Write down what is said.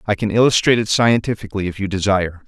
I can illustrate it scientifically if you desire.